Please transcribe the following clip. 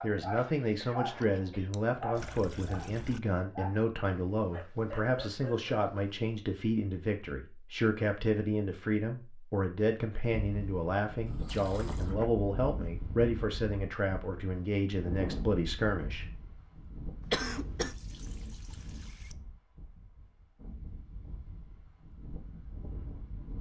There is nothing they so much dread as being left on foot with an empty gun and no time to load, when perhaps a single shot might change defeat into victory, sure captivity into freedom, or a dead companion into a laughing, jolly, and lovable helpmate, ready for setting a trap or to engage in the next bloody skirmish.